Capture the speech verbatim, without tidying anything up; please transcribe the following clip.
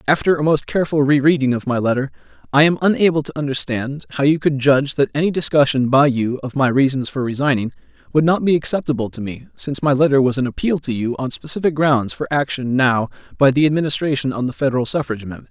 After a most careful rereading of my letter, I am unable to understand how you could judge that any discussion by you of my reasons for resigning would not be acceptable to me, since my letter was an appeal to you on specific grounds for action now by the administration on the federal suffrage amendment.